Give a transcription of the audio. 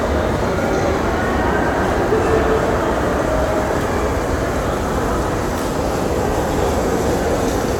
(no speech)